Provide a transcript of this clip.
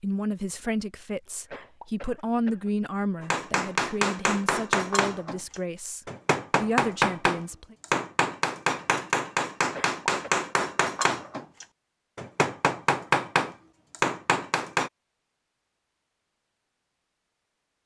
In one of his frantic fits, he put on the green armor that had created him such a world of disgrace. The other champions played.